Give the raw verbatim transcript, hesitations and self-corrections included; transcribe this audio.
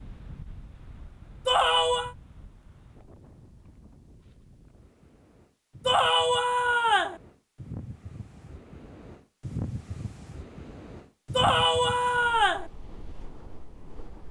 Boa! Boa! Boa!